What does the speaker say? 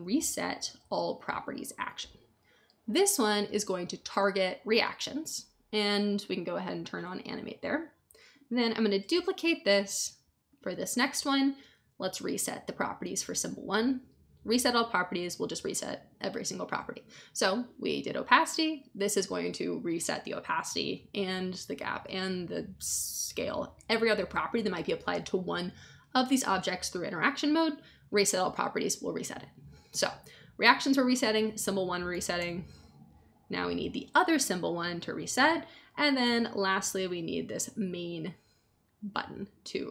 reset all properties action. This one is going to target reactions, and we can go ahead and turn on animate there. And then I'm going to duplicate this for this next one. Let's reset the properties for symbol 1. Reset all properties, we'll just reset every single property. So we did opacity. This is going to reset the opacity and the gap and the scale. Every other property that might be applied to one of these objects through interaction mode, reset all properties will reset it. So reactions we're resetting, symbol 1 we're resetting. Now we need the other symbol 1 to reset. And then lastly, we need this main button to